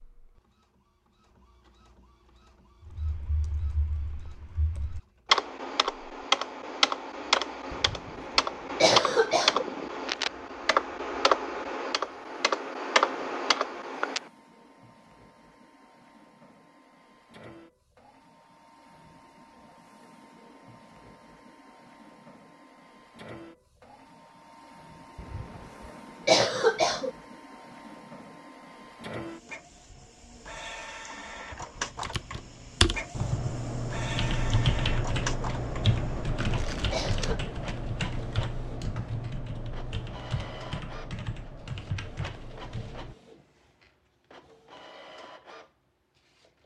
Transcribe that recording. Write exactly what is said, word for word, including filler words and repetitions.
(no speech)